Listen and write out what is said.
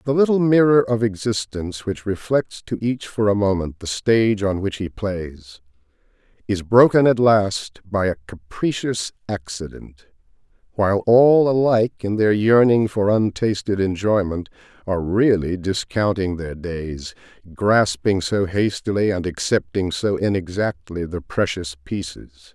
The little mirror of existence which reflects to each for a moment the stage on which he plays, is broken at last by a capricious accident. While all alike in their yearning for untasted enjoyment are really discounting their days, grasping so hastily and accepting so inexactly the precious pieces.